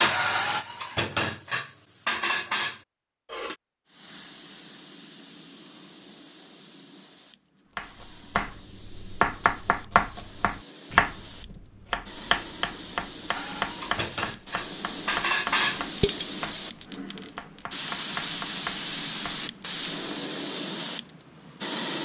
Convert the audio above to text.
(no speech)